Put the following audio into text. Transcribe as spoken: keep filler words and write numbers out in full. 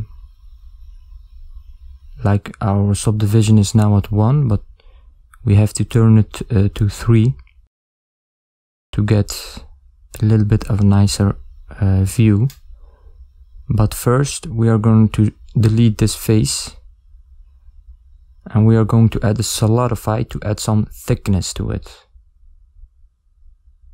like our subdivision is now at one, but we have to turn it uh, to three to get a little bit of a nicer uh, view. But first we are going to delete this face, and we are going to add a solidify to add some thickness to it.